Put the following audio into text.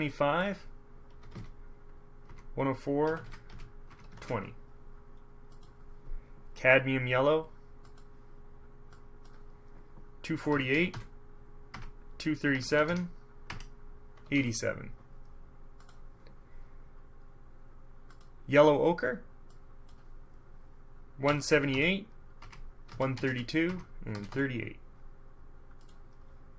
25, 104, 20. Cadmium yellow, 248, 237, 87. Yellow ochre, 178, 132, and 38.